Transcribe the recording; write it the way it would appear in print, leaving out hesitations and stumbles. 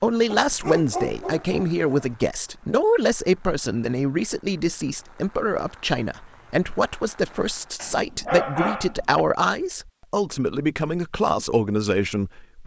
Only last Wednesday I came here with a guest, no less a person than a recently deceased Emperor of China. And what was the first sight that greeted our eyes? Ultimately becoming a class organization,